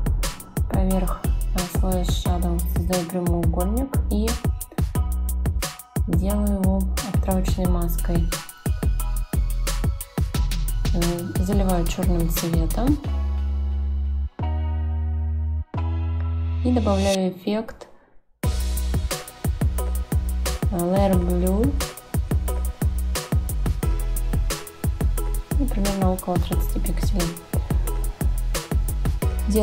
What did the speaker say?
Поверх слоя Shadow создаю прямоугольник и делаю его обтравочной маской. Заливаю черным цветом и добавляю эффект Layer Blue и примерно около 30 пикселей.